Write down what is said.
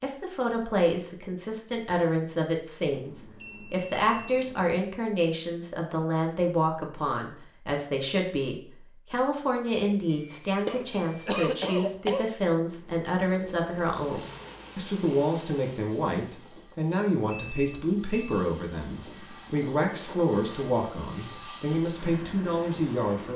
If the photoplay is the consistent utterance of its scenes, if the actors are incarnations of the land they walk upon, as they should be, California indeed stands a chance to achieve through the films an utterance of her own. You pasted the walls to make them white, and now you want to paste blue paper over them. We've waxed floors to walk on, and you must pay $2 a yard for